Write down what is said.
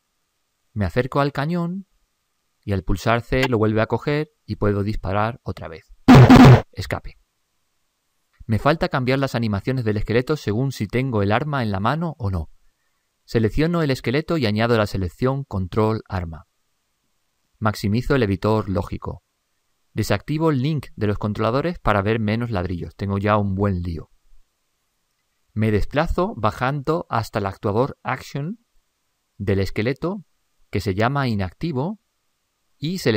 Me acerco al cañón y al pulsar C lo vuelve a coger y puedo disparar otra vez. Escape. Me falta cambiar las animaciones del esqueleto según si tengo el arma en la mano o no. Selecciono el esqueleto y añado la selección Control Arma. Maximizo el editor lógico. Desactivo el link de los controladores para ver menos ladrillos. Tengo ya un buen lío. Me desplazo bajando hasta el actuador Action del esqueleto que se llama inactivo y